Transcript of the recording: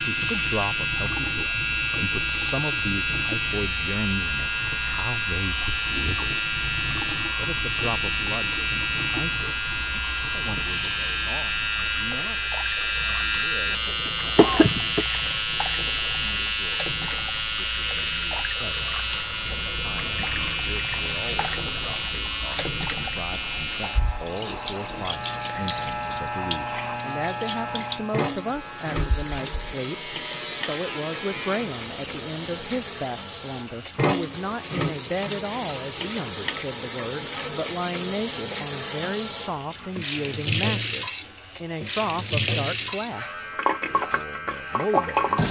We took a drop of healthy blood and put some of these typhoid germs in it. How they wiggle. What if the drop of blood was typhoid? That won't wiggle very long, as you know. All the 4 or 5 instincts at the reach. And as it happens to most of us after the night's sleep, so it was with Graham at the end of his fast slumber. He was not in a bed at all, as he understood the word, but lying naked on a very soft and yielding mattress, in a trough of dark glass.